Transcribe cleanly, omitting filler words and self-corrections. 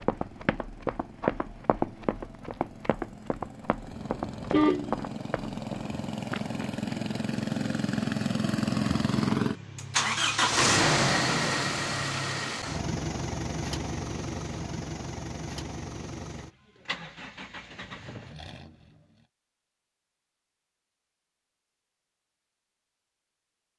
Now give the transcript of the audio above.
(no speech)